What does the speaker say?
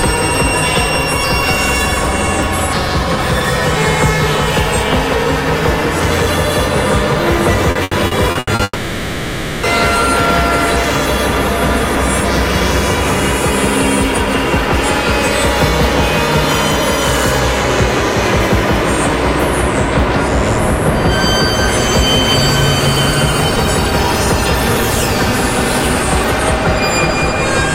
(no speech)